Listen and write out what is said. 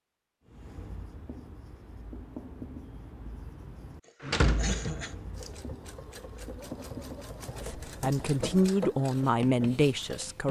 And continued on my mendacious career.